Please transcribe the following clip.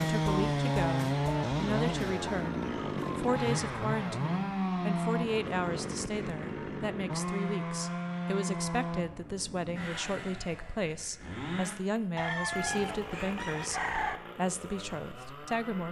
took a week to go, another to return, 4 days of quarantine, and 48 hours to stay there. That makes 3 weeks. It was expected that this wedding would shortly take place, as the young man was received at the banker's as the betrothed. Tagramore